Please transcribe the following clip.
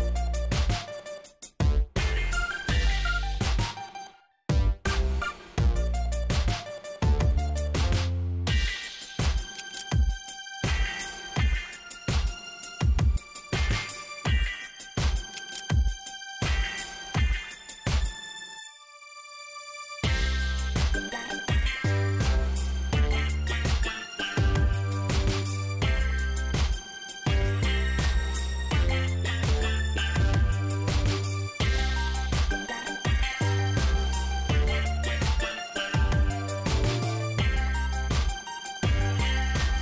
(no speech)